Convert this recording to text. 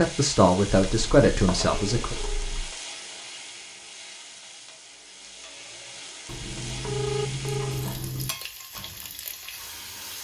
left the stall without discredit to himself as a cook.